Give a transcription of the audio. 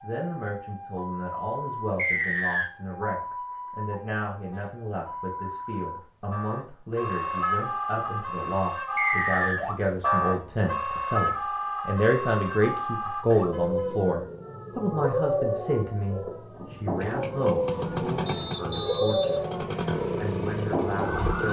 Then the merchant told him that all his wealth had been lost in a wreck, and that now he had nothing left but this field. A month later he went up into the loft to gather together some old tin to sell it, and there he found a great heap of gold on the floor. "What will my husband say to me?" She ran home and told him her misfortune, and when her last